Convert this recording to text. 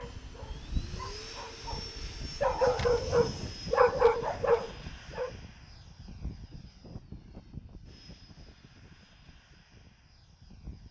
(no speech)